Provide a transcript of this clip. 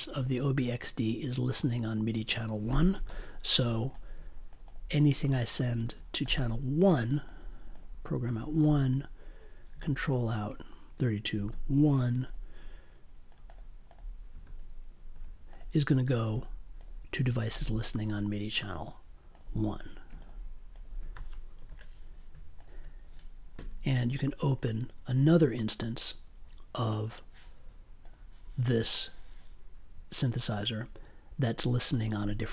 of the OBXD is listening on MIDI channel 1, so anything I send to channel 1, program out 1, control out 32, 1, is going to go to devices listening on MIDI channel 1. And you can open another instance of this synthesizer that's listening on a different